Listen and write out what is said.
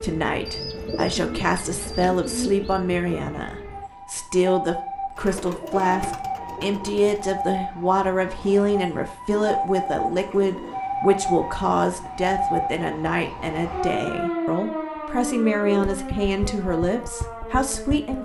Tonight, I shall cast a spell of sleep on Mariana, steal the crystal flask, empty it of the water of healing, and refill it with a liquid which will cause death within a night and a day. Pressing Mariana's hand to her lips, how sweet and